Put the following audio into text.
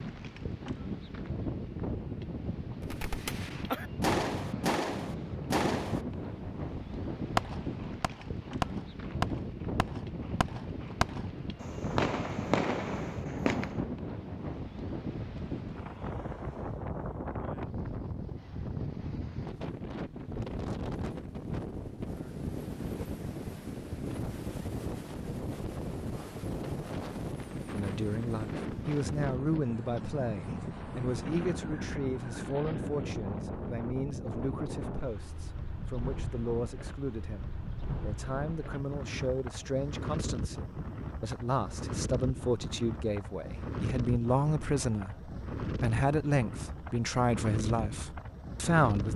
During life, he was now ruined by play, and was eager to retrieve his fallen fortunes by means of lucrative posts from which the laws excluded him. For a time the criminal showed a strange constancy, but at last his stubborn fortitude gave way. He had been long a prisoner, and had at length been tried for his life. Found with